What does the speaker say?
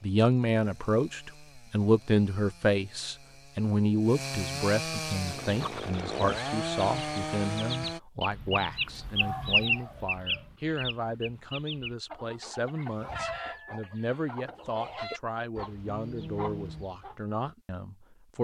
The young man approached and looked into her face, and when he looked, his breath became faint, and his heart grew soft within him, like wax in a flame of fire. Here have I been coming to this place 7 months, and have never yet thought to try whether yonder door was locked or not.